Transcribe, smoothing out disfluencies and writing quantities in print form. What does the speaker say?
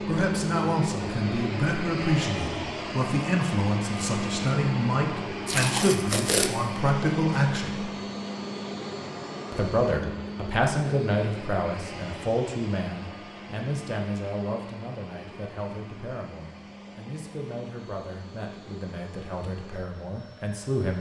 Perhaps now also can be better appreciated what the influence of such a study might and should be on practical action. The brother, a passing good knight of prowess and a full true man, and this damosel loved another knight that held her to Paramore. And this good knight her brother met with the knight that held her to Paramore, and slew him